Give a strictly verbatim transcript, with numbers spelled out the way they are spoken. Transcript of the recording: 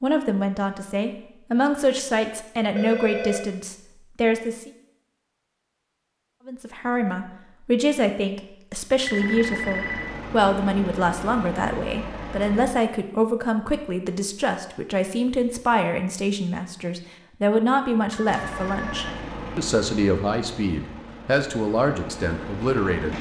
One of them went on to say, "Among such sites, and at no great distance, there is the sea province of Harima, which is, I think, especially beautiful. Well, the money would last longer that way, but unless I could overcome quickly the distrust which I seem to inspire in station masters, there would not be much left for lunch." The necessity of high speed has to a large extent obliterated